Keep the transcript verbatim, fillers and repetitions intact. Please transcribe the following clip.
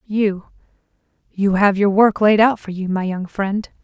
You, you have your work laid out for you, my young friend.